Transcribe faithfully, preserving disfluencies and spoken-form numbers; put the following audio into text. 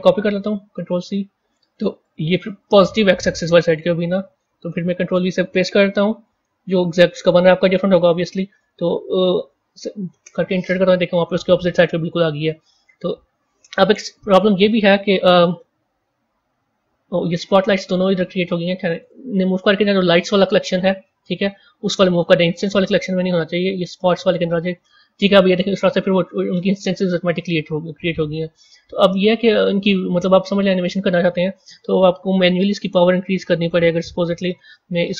Copy कर लेता हूँ कंट्रोल सी, तो ये फिर पॉजिटिव एक्स एक्सिस वाली साइड की होगी ना, तो फिर मैं कंट्रोल वी से पेस्ट कर देता हूँ, जो एग्जैक्ट का बना है आपका डिफरेंट होगा ऑब्वियसली, तो करके इंटरनेट करता हूँ, देखें वहाँ पे उसके ऑपोजिट साइड पे बिल्कुल आ गई है। तो अब एक प्रॉब्लम ये भी है कि आ, ये स्पॉटलाइट्स दोनों इधर क्रिएट हो गई हैं, मूव करके जो लाइट्स वाला कलेक्शन है, ठीक है, उस वाले मूव कर इंस्टेंस वाले कलेक्शन में नहीं होना चाहिए, ये स्पॉट्स वाले के अंदर आ जाए, ठीक है। अब ये देखें इस तरह से फिर वो उनकी इंस्टेंसेस ऑटोमेटिक क्रिएट हो क्रिएट हो गई हैं। तो अब ये है कि इनकी मतलब आप समझ लें एनिमेशन करना चाहते हैं तो आपको मैन्युअली इसकी पावर इंक्रीज करनी पड़ेगी। अगर सपोजिटली मैं इस